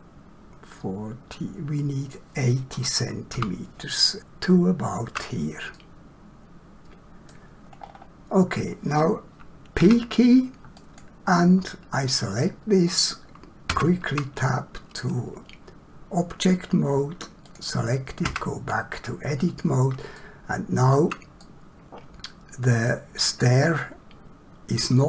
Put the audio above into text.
40, we need 80 centimeters to about here. Okay, now P key, and I select this, quickly tap to object mode, select it, go back to edit mode, and now the stair is not